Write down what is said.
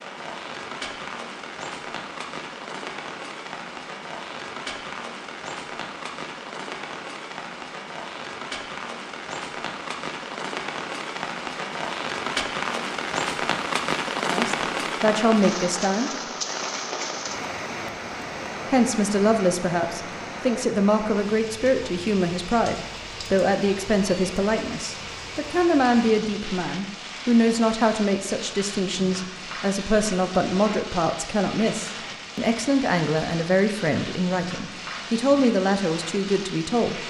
That shall make this stand. Hence Mr. Lovelace, perhaps, thinks it the mark of a great spirit to humour his pride, though at the expense of his politeness. But can the man be a deep man, who knows not how to make such distinctions as a person of but moderate parts cannot miss? An excellent angler and a very friend in writing. He told me the latter was too good to be told,